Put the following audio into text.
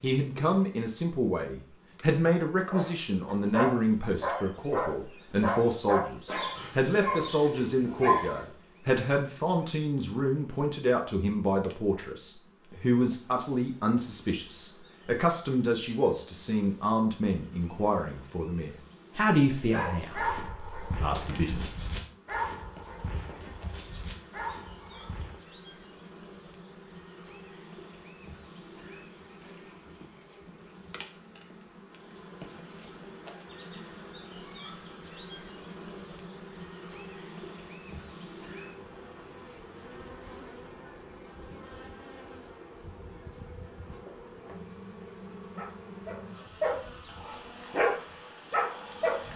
He had come in a simple way, had made a requisition on the neighbouring post for a corporal and 4 soldiers, had left the soldiers in the courtyard, had had Fantine's room pointed out to him by the portress, who was utterly unsuspicious, accustomed as she was to seeing armed men inquiring for the mayor. "How do you feel now?" asked the Bittern.